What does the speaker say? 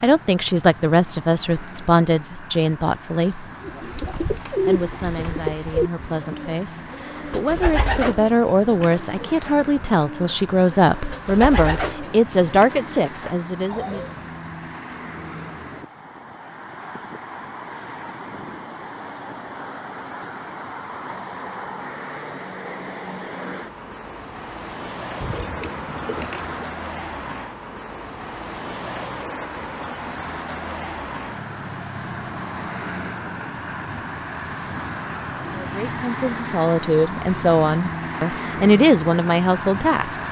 I don't think she's like the rest of us, responded Jane thoughtfully, and with some anxiety in her pleasant face. But whether it's for the better or the worse, I can't hardly tell till she grows up. Remember, it's as dark at 6 as it is at midnight. Comfort and solitude, and so on, and it is one of my household tasks.